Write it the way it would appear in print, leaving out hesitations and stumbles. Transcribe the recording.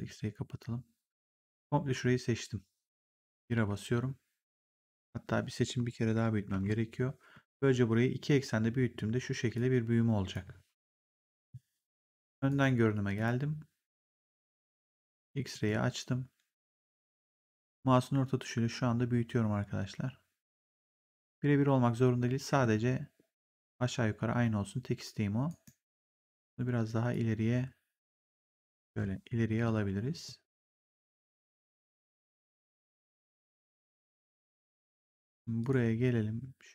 X'yi kapatalım. Komple şurayı seçtim. 1'e basıyorum. Hatta bir seçim bir kere daha büyütmem gerekiyor. Böylece burayı 2 eksende büyüttüğümde şu şekilde bir büyüme olacak. Önden görünüme geldim. X-ray'i açtım. Mouse'un orta tuşuyla şu anda büyütüyorum arkadaşlar. Birebir olmak zorunda değil. Sadece aşağı yukarı aynı olsun. Tek isteğim o. Bunu biraz daha ileriye şöyle ileriye alabiliriz. Buraya gelelim.